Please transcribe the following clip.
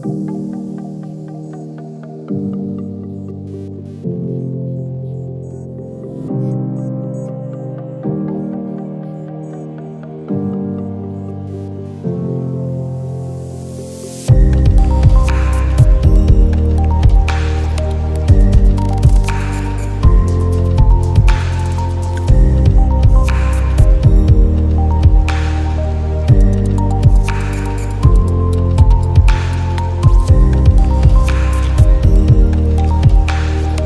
(no speech)